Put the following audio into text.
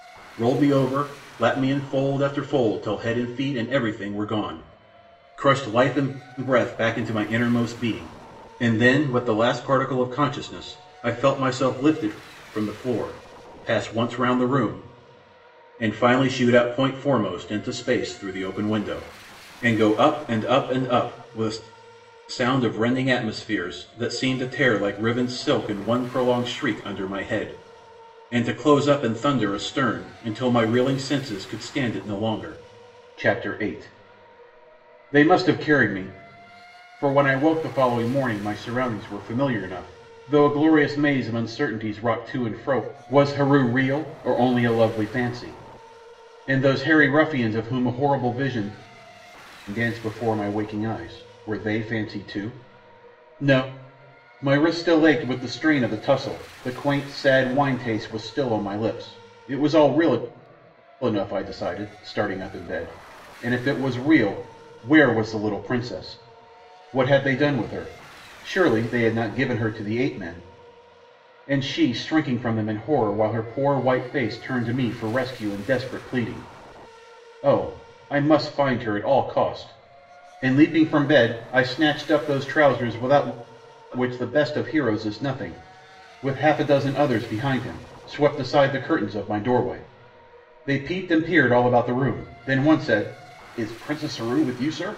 rolled me over, lapped me in fold after fold till head and feet and everything were gone, crushed life and breath back into my innermost being. And then, with the last particle of consciousness, I felt myself lifted from the floor, passed once round the room, and finally shoot out point foremost into space through the open window, and go up and up and up with a sound of rending atmospheres that seemed to tear like riven silk in one prolonged shriek under my head, and to close up in thunder astern until my reeling senses could stand it no longer. Chapter 8. They must have carried me, for when I woke the following morning my surroundings were familiar enough. Though a glorious maze of uncertainties rocked to and fro, was Heru real or only a lovely fancy? And those hairy ruffians of whom a horrible vision danced before my waking eyes, were they fancy too? No. My wrist still ached with the strain of the tussle. The quaint, sad wine taste was still on my lips. It was all real enough, I decided, starting up in bed. And if it was real, where was the little princess? What had they done with her? Surely they had not given her to the ape men. And she, shrinking from them in horror while her poor white face turned to me for rescue and desperate pleading. Oh, I must find her at all cost. And leaping from bed, I snatched up those trousers without which the best of heroes is nothing, with half a dozen others behind him, swept aside the curtains of my doorway. They peeped and peered all about the room. Then one said, "Is Princess Heru with you, sir?"